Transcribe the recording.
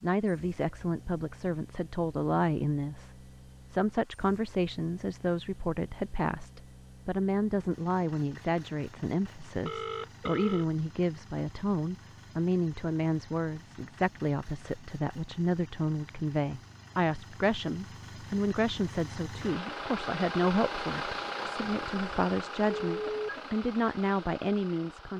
Neither of these excellent public servants had told a lie in this. Some such conversations as those reported had passed, but a man doesn't lie when he exaggerates an emphasis, or even when he gives by a tone a meaning to a man's words exactly opposite to that which another tone would convey. I asked Gresham, and when Gresham said so too, of course I had no help for it. I submit to her father's judgment, and did not now by any means